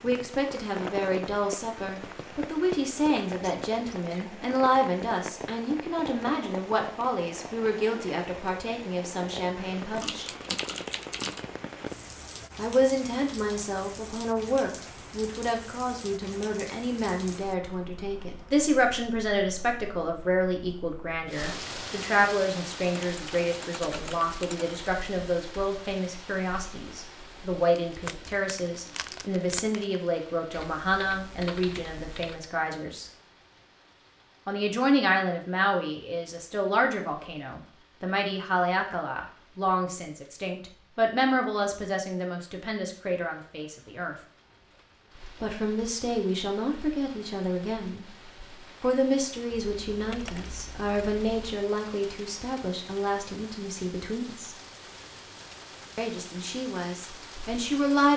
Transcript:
We expected to have a very dull supper, but the witty sayings of that gentleman enlivened us, and you cannot imagine of what follies we were guilty after partaking of some champagne punch. I was intent myself upon a work which would have caused me to murder any man who dared to undertake it. This eruption presented a spectacle of rarely equaled grandeur. To travelers and strangers, the greatest result of loss will be the destruction of those world-famous curiosities, the white and pink terraces in the vicinity of Lake Roto Mahana and the region of the famous geysers. On the adjoining island of Maui is a still larger volcano, the mighty Haleakala, long since extinct, but memorable as possessing the most stupendous crater on the face of the earth. But from this day we shall not forget each other again, for the mysteries which unite us are of a nature likely to establish a lasting intimacy between us. Courageous than she was, and she relied